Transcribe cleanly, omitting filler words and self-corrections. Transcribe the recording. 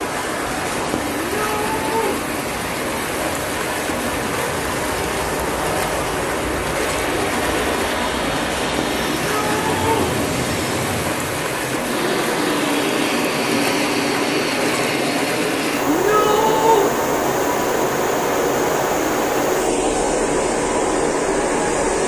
(no speech)